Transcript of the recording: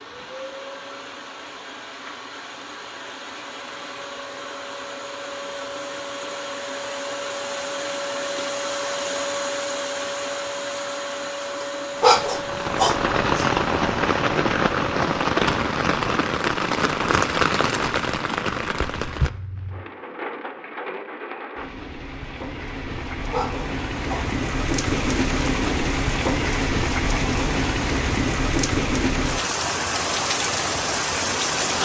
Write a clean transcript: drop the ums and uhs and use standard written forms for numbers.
(no speech)